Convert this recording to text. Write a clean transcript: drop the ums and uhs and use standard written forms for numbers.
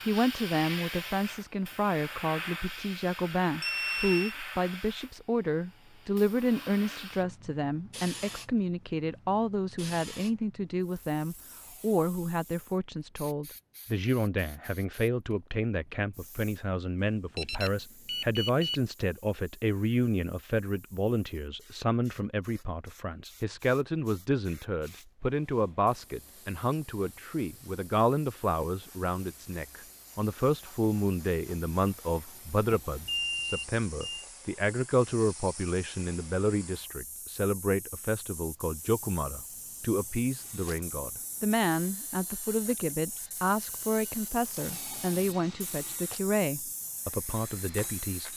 He went to them with a Franciscan friar called Le Petit Jacobin, who, by the bishop's order, delivered an earnest address to them, and excommunicated all those who had anything to do with them, or who had their fortunes told. The Girondins, having failed to obtain their camp of 20,000 men before Paris, had devised instead of it a reunion of Federate volunteers summoned from every part of France. His skeleton was disinterred, put into a basket, and hung to a tree with a garland of flowers round its neck. On the first full moon day in the month of Bhadrapad, September, the agricultural population in the Bellary district celebrate a festival called Jokumara to appease the rain god. The man, at the foot of the gibbet, asked for a confessor, and they went to fetch the curé. Of a part of the deputies